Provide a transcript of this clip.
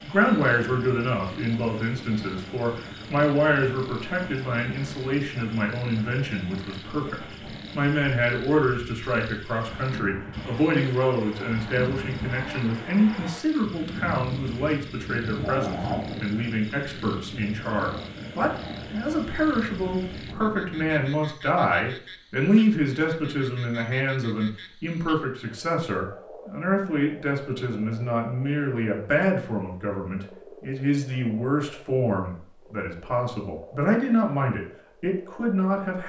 Ground wires were good enough in both instances, for my wires were protected by an insulation of my own invention, which was perfect. My men had orders to strike across country, avoiding roads and establishing connection with any considerable town whose lights betrayed their presence, and leaving experts in charge. But, as a perishable, perfect man must die, and leave his despotism in the hands of an imperfect successor, unearthly despotism is not merely a bad form of government, it is the worst form that is possible. But I did not mind it. It could not have